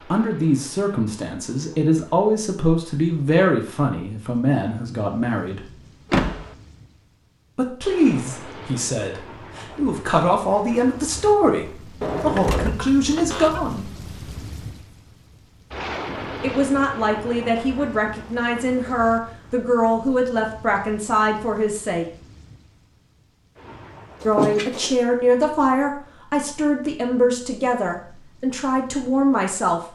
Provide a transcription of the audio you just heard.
Under these circumstances, it is always supposed to be very funny if a man has got married. "But please," he said, "you have cut off all the end of the story. The whole conclusion is gone." It was not likely that he would recognize in her the girl who had left Brackenside for his sake. Drawing a chair near the fire, I stirred the embers together and tried to warm myself